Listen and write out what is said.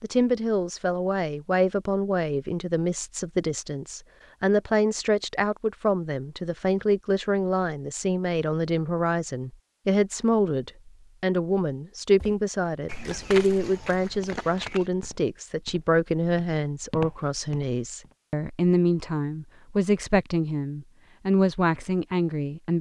The timbered hills fell away, wave upon wave, into the mists of the distance, and the plain stretched outward from them to the faintly glittering line the sea made on the dim horizon. It had smouldered, and a woman, stooping beside it, was feeding it with branches of brushwood and sticks that she broke in her hands or across her knees. In the meantime, was expecting him, and was waxing angry and